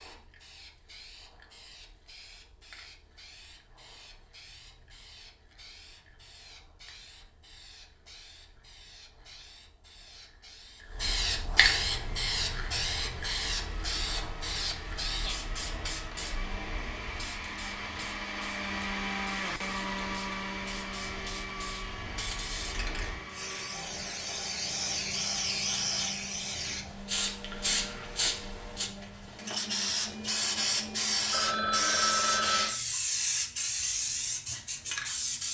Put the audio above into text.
(no speech)